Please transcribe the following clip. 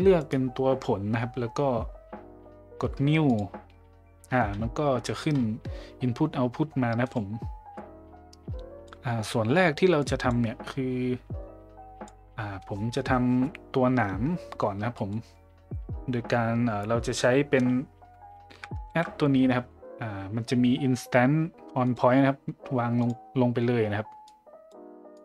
เลือกเป็นตัวผลนะครับแล้วก็กด New มันก็จะขึ้น Input Output มานะผมส่วนแรกที่เราจะทำเนี่ยคือผมจะทำตัวหนามก่อนนะผมโดยการเราจะใช้เป็นแอดตัวนี้นะครับมันจะมี Instant On Point นะครับวางลงไปเลยนะครับ